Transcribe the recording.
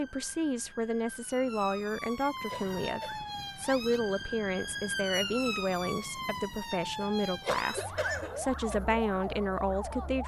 proceeds where the necessary lawyer and doctor can live. So little appearance is there of any dwellings of the professional middle class, such as abound in our old cathedral